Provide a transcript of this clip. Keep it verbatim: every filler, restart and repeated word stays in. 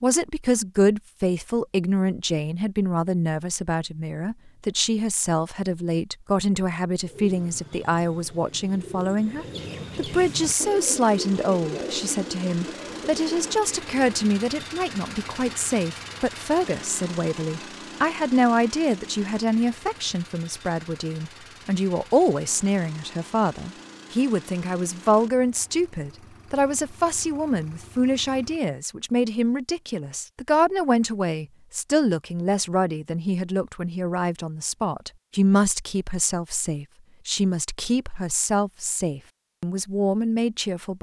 Was it because good, faithful, ignorant Jane had been rather nervous about Amira that she herself had of late got into a habit of feeling as if the Ayah was watching and following her? "The bridge is so slight and old," she said to him, "that it has just occurred to me that it might not be quite safe." "But Fergus," said Waverley, "I had no idea that you had any affection for Miss Bradwardine, and you were always sneering at her father. He would think I was vulgar and stupid, that I was a fussy woman with foolish ideas, which made him ridiculous." The gardener went away, still looking less ruddy than he had looked when he arrived on the spot. She must keep herself safe. She must keep herself safe. It was warm and made cheerful